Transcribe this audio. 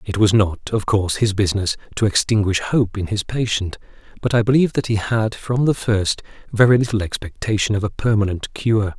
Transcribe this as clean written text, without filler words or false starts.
It was not, of course, his business to extinguish hope in his patient, but I believe that he had, from the first, very little expectation of a permanent cure.